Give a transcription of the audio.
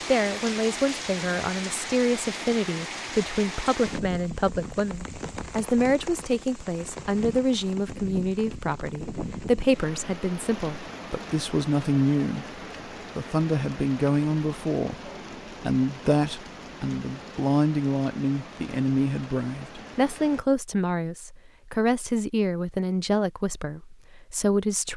There, one lays one's finger on a mysterious affinity between public men and public women. As the marriage was taking place under the regime of community of property, the papers had been simple. But this was nothing new. The thunder had been going on before, and that and the blinding lightning the enemy had braved. Nestling close to Marius, caressed his ear with an angelic whisper. So it is true.